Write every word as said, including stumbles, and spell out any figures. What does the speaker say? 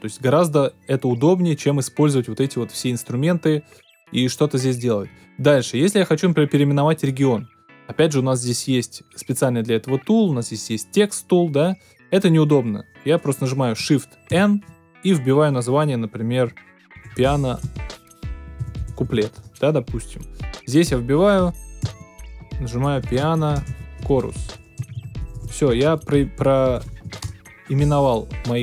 То есть гораздо это удобнее, чем использовать вот эти вот все инструменты и что-то здесь делать. Дальше, если я хочу, например, переименовать регион, опять же, у нас здесь есть специальный для этого тул, у нас здесь есть текст тул, да, это неудобно. Я просто нажимаю Shift-N и вбиваю название, например, пиано куплет, да, допустим. Здесь я вбиваю, нажимаю пиано корус. Все, я про, про именовал мои